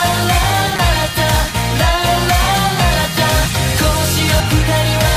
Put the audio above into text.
(no speech)